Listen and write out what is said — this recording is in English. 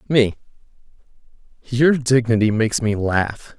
Me. Your dignity makes me laugh.